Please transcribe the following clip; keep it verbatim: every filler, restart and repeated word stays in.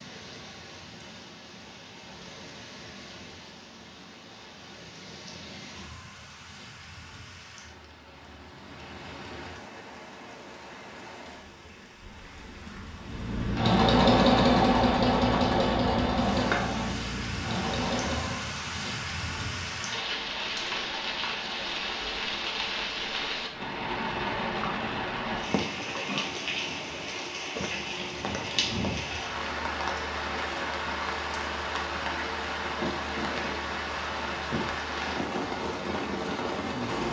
(no speech)